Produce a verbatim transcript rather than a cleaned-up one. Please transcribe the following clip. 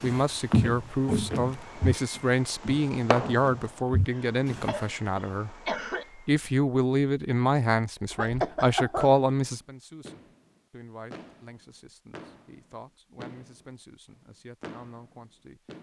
We must secure proofs of Missus Raines being in that yard before we can get any confession out of her. If you will leave it in my hands, Miss Raine, I shall call on Missus Bensusan to invite Lang's assistance, he thought, when Missus Bensusan, as yet an unknown quantity,